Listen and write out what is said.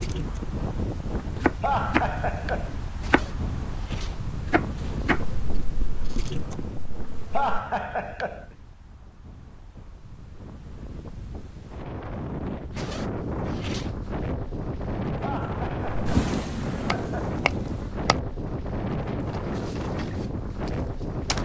(no speech)